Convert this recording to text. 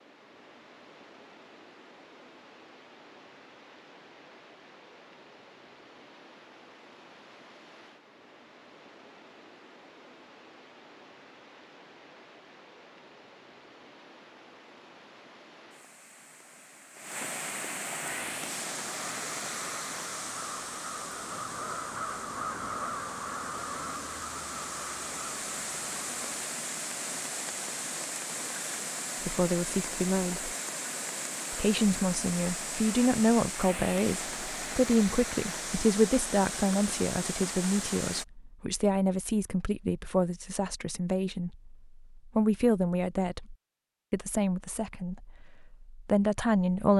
Before they will cease to be mowed. Patience, Monseigneur, for you do not know what Colbert is. Study him quickly. It is with this dark financier as it is with meteors, which the eye never sees completely before the disastrous invasion. When we feel them, we are dead. Did the same with the second. Then D'Artagnan, all